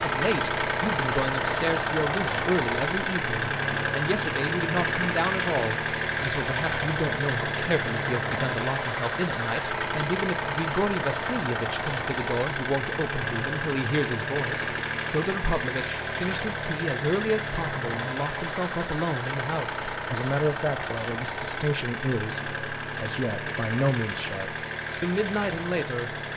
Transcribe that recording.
Late? You've been going upstairs to your room early every evening, and yesterday you did not come down at all, and so perhaps you don't know how carefully he has begun to lock himself in at night, and even if Grigori Vasilievich comes to the door he won't open to him till he hears his voice. Fyodor Pavlovitch finished his tea as early as possible and locked himself up alone in the house. As a matter of fact, however, this distinction is, as yet, by no means sharp. To midnight and later,